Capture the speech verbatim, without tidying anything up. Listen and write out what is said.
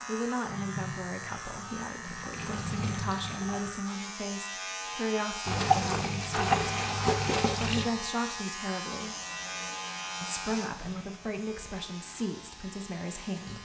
It was not an exemplary couple, he added quickly, glancing at Natasha and noticing on her face curiosity at what happened in Stephen's house. But his event shocked him terribly. He sprung up and with a frightened expression seized Princess Mary's hand.